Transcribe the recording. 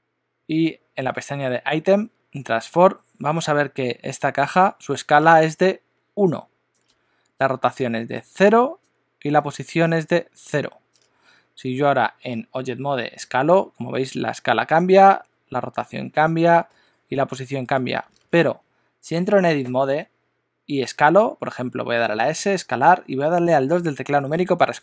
Y en la pestaña de Item, Transform, vamos a ver que esta caja, su escala es de 1. La rotación es de 0 y la posición es de 0. Si yo ahora en Object Mode escalo, como veis la escala cambia, la rotación cambia y la posición cambia. Pero si entro en Edit Mode y escalo, por ejemplo voy a dar a la S, escalar y voy a darle al 2 del teclado numérico para